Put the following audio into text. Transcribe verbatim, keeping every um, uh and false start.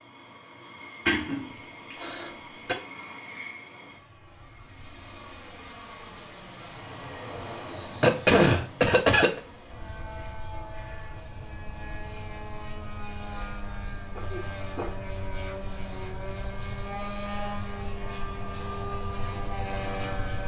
(no speech)